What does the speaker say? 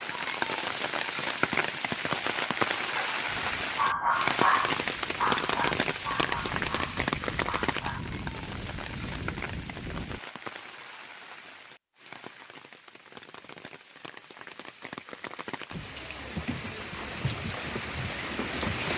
(no speech)